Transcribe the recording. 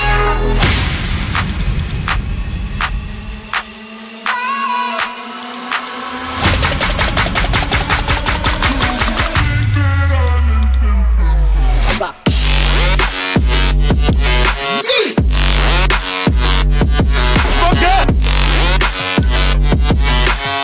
(no speech)